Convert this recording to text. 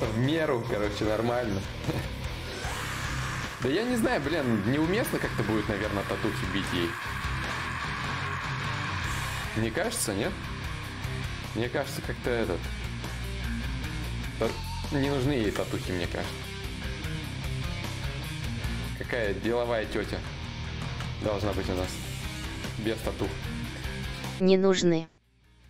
В меру, короче, нормально. Да я не знаю, блин, неуместно как-то будет, наверное, Татухи бить ей. Не кажется, нет? Мне кажется, как-то не нужны ей Татухи, мне кажется. Какая деловая тетя должна быть у нас без татух. Не нужны.